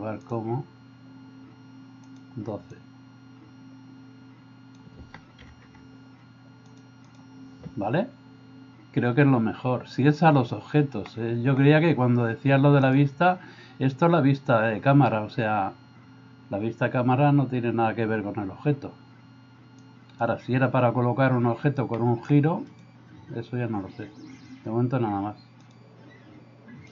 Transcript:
A ver cómo. 12. ¿Vale? Creo que es lo mejor. Si es a los objetos. Yo creía que cuando decías lo de la vista, esto es la vista de cámara. O sea, la vista de cámara no tiene nada que ver con el objeto. Ahora, si era para colocar un objeto con un giro, eso ya no lo sé. De momento nada más.